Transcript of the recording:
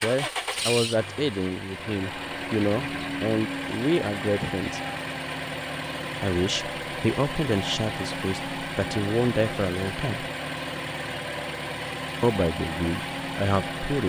Well, I was at Eden with him, and we are great friends. I wish he opened and shut his fist, but he won't die for a long time. Oh, by the way, I have put